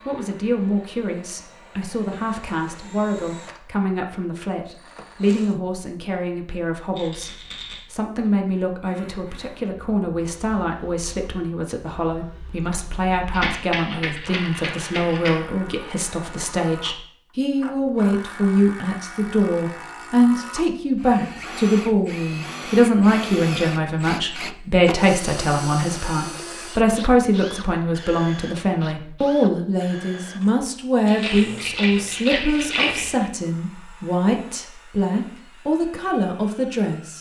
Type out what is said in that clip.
What was a deal more curious, I saw the half-caste, Warrigal, coming up from the flat, leading a horse and carrying a pair of hobbles. Something made me look over to a particular corner where Starlight always slept when he was at the Hollow. We must play our parts gallantly as demons of this lower world or get hissed off the stage. He will wait for you at the door and take you back to the ballroom. He doesn't like you and Jim overmuch. Bad taste, I tell him, on his part. But I suppose he looks upon you as belonging to the family. All ladies must wear boots or slippers of satin, white, black, or the colour of the dress.